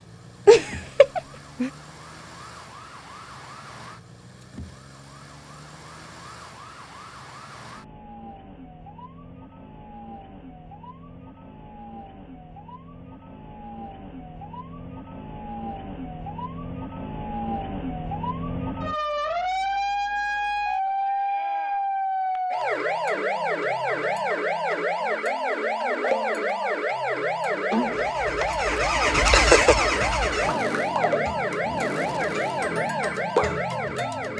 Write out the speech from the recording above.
(no speech)